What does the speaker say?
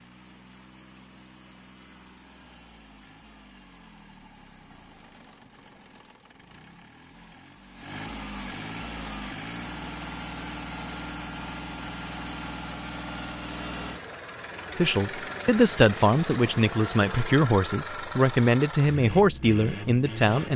Officials at the stud farms at which Nicholas might procure horses recommended to him a horse dealer in the town